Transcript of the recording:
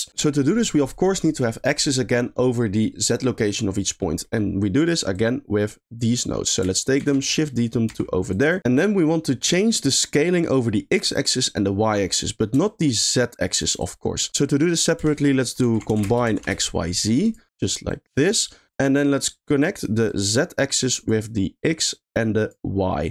So to do this, we of course need to have access again over the Z location of each point. And we do this again with these nodes. So let's take them, shift D them to over there. And then we want to change the scaling over the X axis and the Y axis, but not the Z axis, of course. So to do this separately, let's do combine X, Y, Z, just like this. And then let's connect the Z axis with the X and the Y.